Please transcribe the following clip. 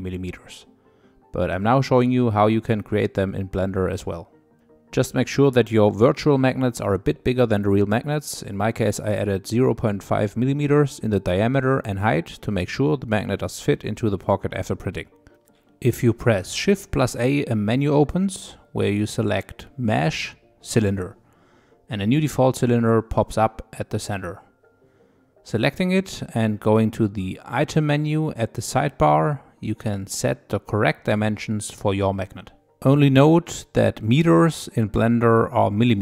millimeters. But I'm now showing you how you can create them in Blender as well. Just make sure that your virtual magnets are a bit bigger than the real magnets. In my case, I added 0.5 millimeters in the diameter and height to make sure the magnet does fit into the pocket after printing. If you press Shift+A, a menu opens where you select Mesh Cylinder, and a new default cylinder pops up at the center. Selecting it and going to the item menu at the sidebar, you can set the correct dimensions for your magnet. Only note that meters in Blender are millimeters.